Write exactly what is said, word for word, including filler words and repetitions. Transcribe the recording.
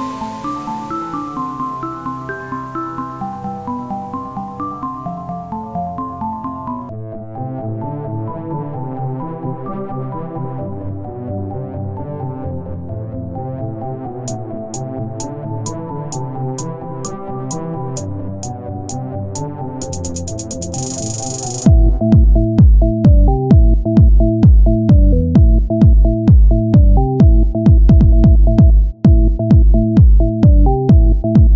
(no speech)